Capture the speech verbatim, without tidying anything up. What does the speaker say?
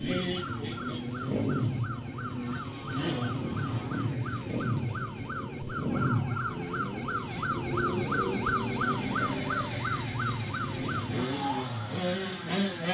(no speech)